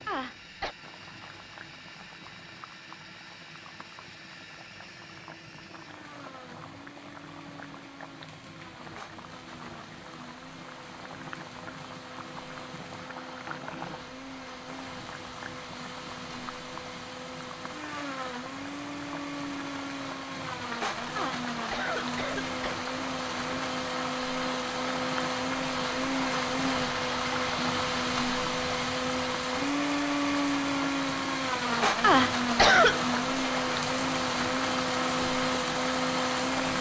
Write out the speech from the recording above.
Ah, ah. Ah.